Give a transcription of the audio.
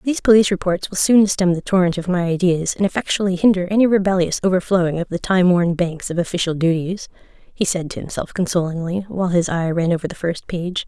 These police reports will soon stem the torrent of my ideas and effectually hinder any rebellious overflowing of the time-worn banks of official duties, he said to himself consolingly, while his eye ran over the first page.